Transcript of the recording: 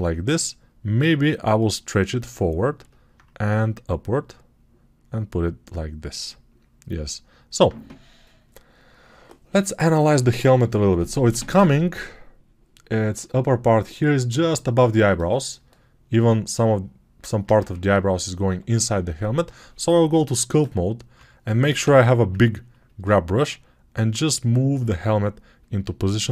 like this. Maybe I will stretch it forward and upward and put it like this. Yes. So let's analyze the helmet a little bit. So it's coming, its upper part here is just above the eyebrows. Even some part of the eyebrows is going inside the helmet. So I'll go to sculpt mode and make sure I have a big grab brush and just move the helmet into position